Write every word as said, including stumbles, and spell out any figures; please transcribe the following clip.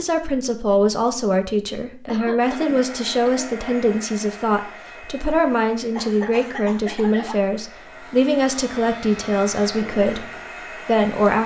Our principal was also our teacher, and her method was to show us the tendencies of thought, to put our minds into the great current of human affairs, leaving us to collect details as we could, then or after.